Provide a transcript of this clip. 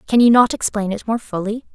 Can you not explain it more fully?